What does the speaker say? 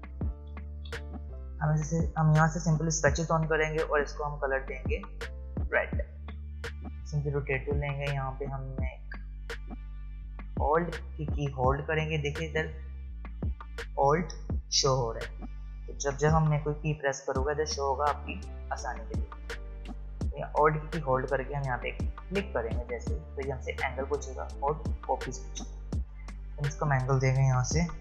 हम यहाँ से सिंपली स्केचेस ऑन करेंगे और इसको हम कलर देंगे रेड। सिंपली रोटेट टूल लेंगे, यहाँ पे हमने ऑल्ट की होल्ड करेंगे। देखिए इधर ऑल्ट शो हो रहा है, तो जब जब मैं कोई की प्रेस करूँगा तो शो होगा आपकी आसानी के लिए। ऑल्ट की होल्ड करके हम यहाँ पे क्लिक करेंगे जैसे, तो यहाँ से एंगल पूछेगा और कॉपी पूछेगा। इसको हम एंगल देंगे यहाँ से